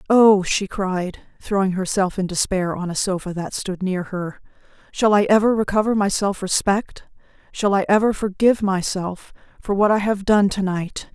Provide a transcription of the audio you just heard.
"Oh," she cried, throwing herself in despair on a sofa that stood near her, "shall I ever recover my self-respect? Shall I ever forgive myself for what I have done tonight?"